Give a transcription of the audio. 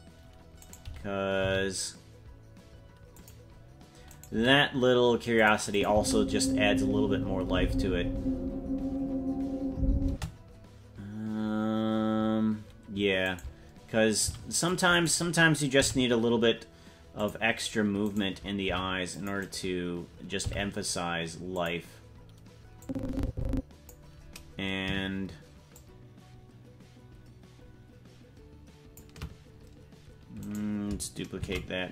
Because that little curiosity also just adds a little bit more life to it. Yeah. Because sometimes you just need a little bit of extra movement in the eyes in order to just emphasize life. And let's duplicate that.